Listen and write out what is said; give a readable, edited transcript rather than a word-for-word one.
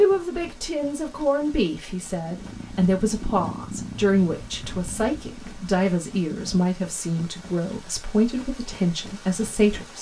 2 of the big tins of corned beef, he said, and there was a pause, during which, to a psychic, Diva's ears might have seemed to grow as pointed with attention as a satyr's.